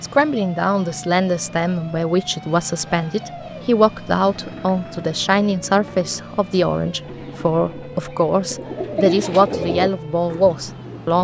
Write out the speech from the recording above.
Scrambling down the slender stem by which it was suspended, he walked out onto the shining surface of the orange, for, of course, that is what the yellow ball was, long